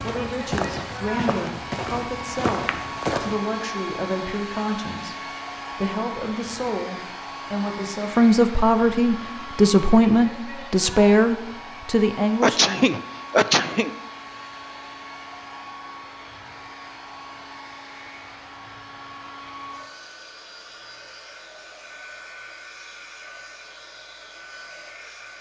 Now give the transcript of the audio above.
Whether riches, rambling, health itself, to the luxury of a pure conscience, the health of the soul, and with the sufferings of poverty, disappointment, despair, to the anguish.